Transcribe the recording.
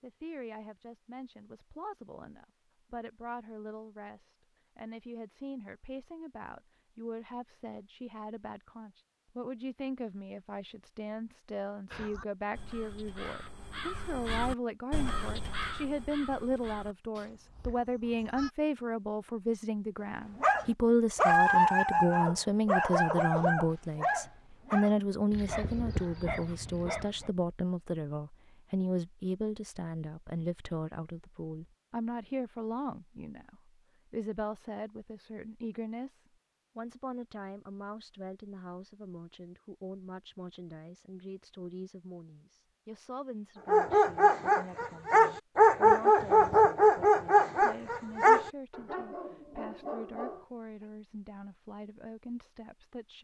The theory I have just mentioned was plausible enough, but it brought her little rest, and if you had seen her pacing about, you would have said she had a bad conscience. What would you think of me if I should stand still and see you go back to your reward? Since her arrival at Gardencourt, she had been but little out of doors, the weather being unfavorable for visiting the ground. He pulled the start and tried to go on swimming with his other arm and both legs, and then it was only a second or two before his toes touched the bottom of the river, and he was able to stand up and lift her out of the pool. "I'm not here for long, you know," Isabelle said with a certain eagerness. Once upon a time, a mouse dwelt in the house of a merchant who owned much merchandise and great stories of monies. "Your servants," replied she, looking at the company, and as he certain to pass through dark corridors and down a flight of oaken steps that